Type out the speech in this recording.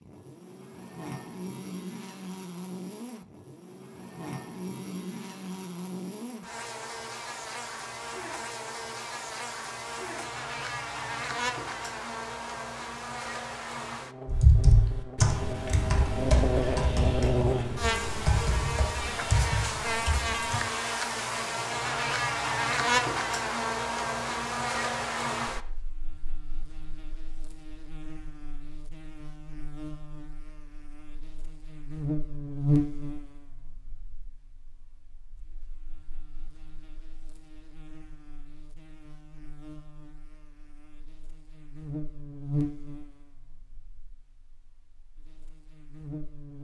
(no speech)